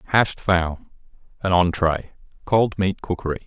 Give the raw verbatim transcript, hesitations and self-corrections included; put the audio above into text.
hashed fowl, an entree, cold meat cookery.